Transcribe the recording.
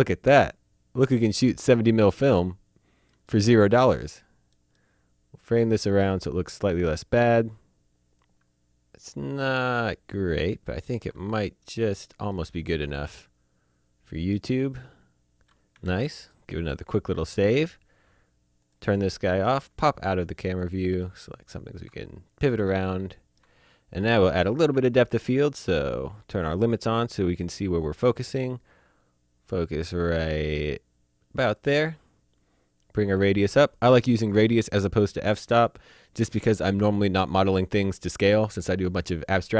Look at that. Look, we can shoot 70 mil film for $0. We'll frame this around so it looks slightly less bad. It's not great, but I think it might just almost be good enough for YouTube. Nice. Give it another quick little save. Turn this guy off, pop out of the camera view, select some things we can pivot around. And now we'll add a little bit of depth of field, so turn our limits on so we can see where we're focusing. Focus right about there. Bring our radius up. I like using radius as opposed to f-stop just because I'm normally not modeling things to scale since I do a bunch of abstract.